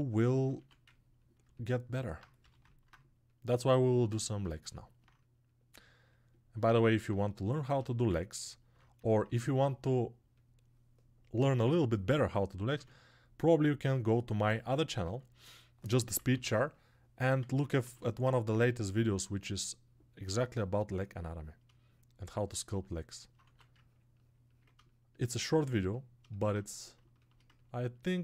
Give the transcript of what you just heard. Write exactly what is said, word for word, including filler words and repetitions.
will get better. That's why we will do some legs now. And by the way, if you want to learn how to do legs, or if you want to learn a little bit better how to do legs, probably you can go to my other channel, Just the Speed Chart, and look at, at one of the latest videos, which is exactly about leg anatomy and how to sculpt legs. It's a short video, but it's, I think,